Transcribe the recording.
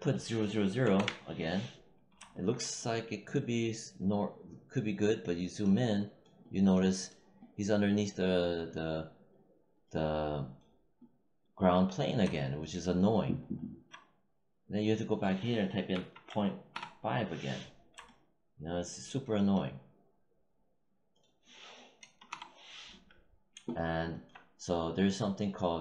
put 0, 0, 0 again. It looks like it could be good, but you zoom in, you notice he's underneath the ground plane again, which is annoying. Then you have to go back here and type in 0.5 again. Now it's super annoying. And so there's something called